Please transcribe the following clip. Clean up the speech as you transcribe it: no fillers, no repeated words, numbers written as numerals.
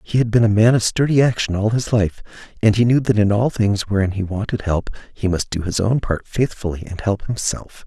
He had been a man of sturdy action all his life, and he knew that in all things wherein he wanted help, he must do his own part faithfully and help himself.